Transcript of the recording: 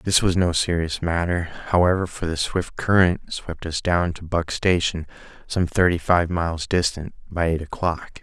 This was no serious matter. However, for the swift current swept us down to Buck Station, some 35 miles distant, by 8 o'clock.